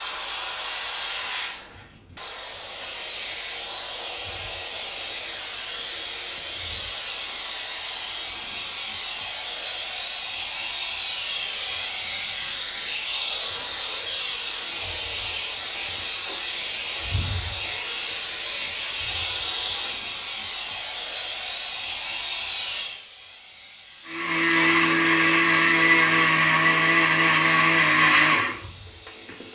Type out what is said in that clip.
(no speech)